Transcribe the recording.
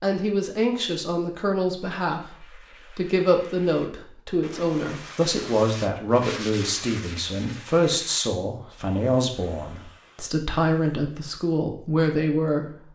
and he was anxious on the Colonel's behalf to give up the note to its owner. Thus it was that Robert Louis Stevenson first saw Fanny Osborne. It's the tyrant of the school where they were